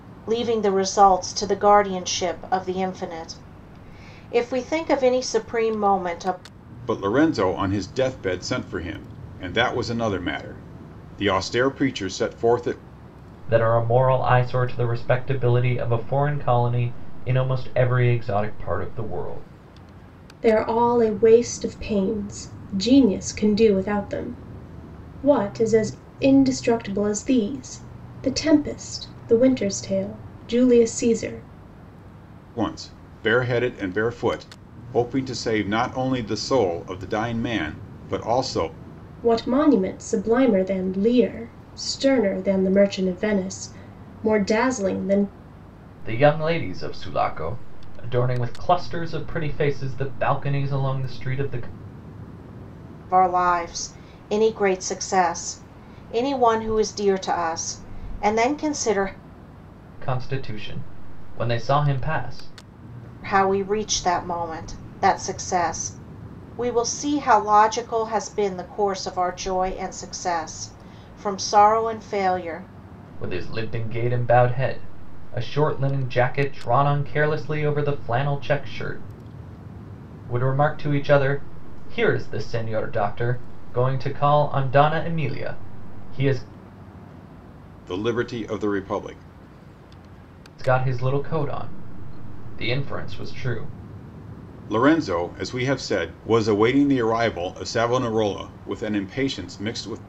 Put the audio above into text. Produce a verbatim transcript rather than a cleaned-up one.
leaving the results to the guardianship of the infinite. If we think of any supreme moment of... But Lorenzo on his deathbed sent for him, and that was another matter. The austere preacher set forth it that are a moral eyesore to the respectability of a foreign colony in almost every exotic part of the world. They are all a waste of pains. Genius can do without them. What is as indestructible as these? The Tempest, The Winter's Tale, Julius Caesar. Once, bareheaded and barefoot, hoping to save not only the soul of the dying man, but also... What monument sublimer than Lear, sterner than the Merchant of Venice, more dazzling than... The young ladies of Sulaco, adorning with clusters of pretty faces the balconies along the street of the... our lives, any great success, any one who is dear to us, and then consider... Constitution, when they saw him pass. How we reached that moment, that success. We will see how logical has been the course of our joy and success, from sorrow and failure. With his limping gait and bowed head, a short linen jacket drawn on carelessly over the flannel check shirt, would remark to each other, "Here is the Senor Doctor, going to call on Donna Emilia. He has... The liberty of the Republic. He's got his little coat on." The inference was true. Lorenzo, as we have said, was awaiting the arrival of Savonarola with an impatience mixed with...